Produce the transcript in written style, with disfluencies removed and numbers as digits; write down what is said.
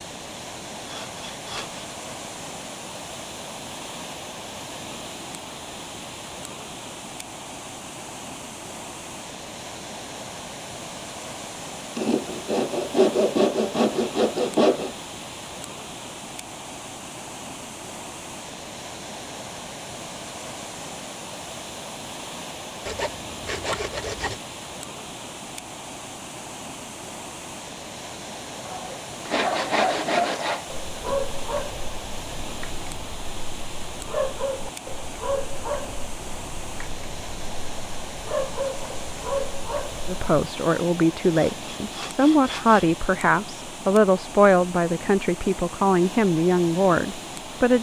Post, or it will be too late. Somewhat haughty, perhaps, a little spoiled by the country people calling him the young lord, but a